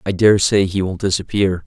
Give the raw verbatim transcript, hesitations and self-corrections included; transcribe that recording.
I dare say he will disappear.